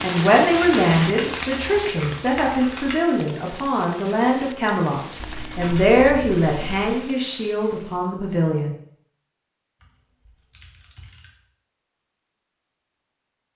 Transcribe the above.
And when they were landed, Sir Tristram set up his pavilion upon the land of Camelot, and there he let hang his shield upon the pavilion.